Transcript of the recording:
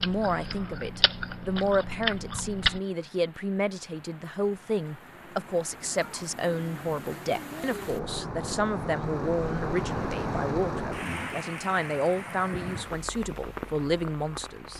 The more I think of it, the more apparent it seems to me that he had premeditated the whole thing, of course except his own horrible death. And of course, that some of them were worn originally by water, that in time they all found a use when suitable for living monsters.